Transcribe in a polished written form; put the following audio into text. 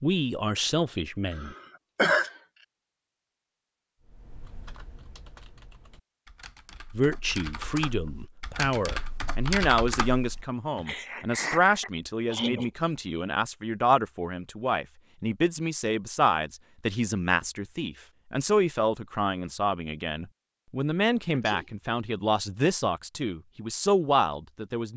We are selfish men. Virtue, freedom, power. And here now is the youngest come home, and has thrashed me till he has made me come to you and ask for your daughter for him to wife. And he bids me say, besides, that he's a master thief. And so he fell to crying and sobbing again. When the man came back and found he had lost this ox too, he was so wild that there was